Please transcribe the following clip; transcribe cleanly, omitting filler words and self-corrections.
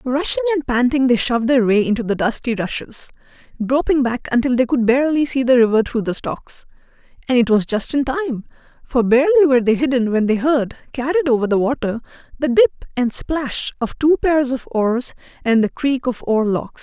Rushing and panting, they shoved their way into the dusty rushes, groping back until they could barely see the river through the stalks. And it was just in time, for barely were they hidden when they heard, carried over the water, the dip and splash of 2 pairs of oars and the creak of oar locks.